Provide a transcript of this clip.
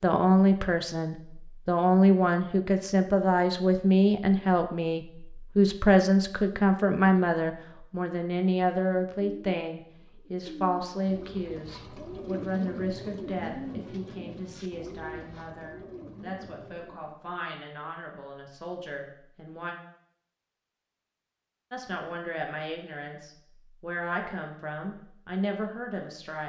the only person, the only one who could sympathize with me and help me, whose presence could comfort my mother more than any other earthly thing, is falsely accused, would run the risk of death if he came to see his dying mother. That's what folk call fine and honorable in a soldier, and why? Must not wonder at my ignorance. Where I come from, I never heard of a strike.